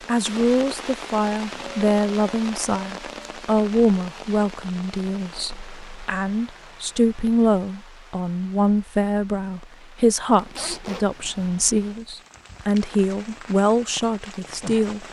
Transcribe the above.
As roars the fire their loving sire, a warmer welcome deals, and, stooping low, on one fair brow his heart's adoption seals, and heel well shod with steel